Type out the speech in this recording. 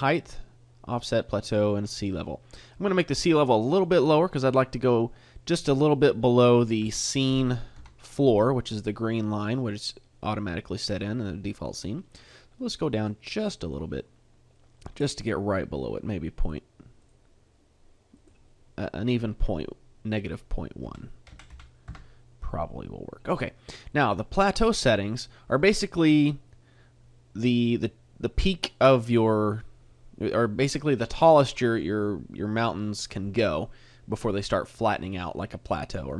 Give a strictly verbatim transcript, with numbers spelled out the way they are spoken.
height, offset, plateau, and sea level. I'm going to make the sea level a little bit lower because I'd like to go just a little bit below the scene floor, which is the green line, which is automatically set in in the default scene. Let's go down just a little bit, just to get right below it, maybe point, uh, an even point, negative point one. Probably will work. Okay, now the plateau settings are basically the the the peak of your, or basically the tallest your your your mountains can go before they start flattening out like a plateau, or